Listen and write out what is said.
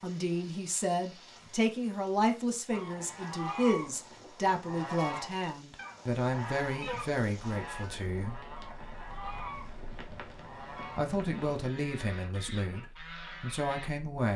Undine," he said, taking her lifeless fingers into his dapperly gloved hand. "But I'm very, very grateful to you. I thought it well to leave him in this mood, and so I came away.